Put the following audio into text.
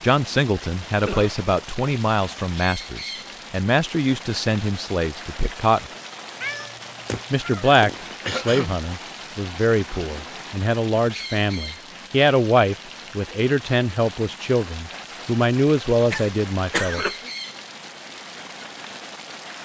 John Singleton had a place about 20 miles from Master's, and Master used to send him slaves to pick cotton. Mr. Black, the slave hunter, was very poor and had a large family. He had a wife with 8 or 10 helpless children, whom I knew as well as I did my fellows.